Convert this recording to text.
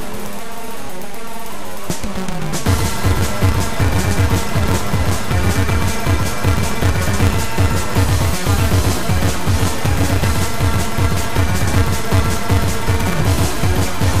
(no speech)